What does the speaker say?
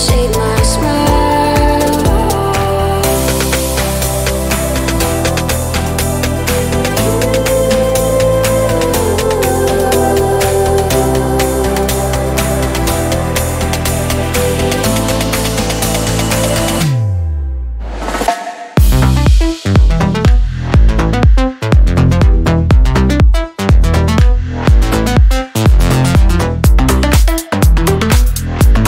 Take my smile.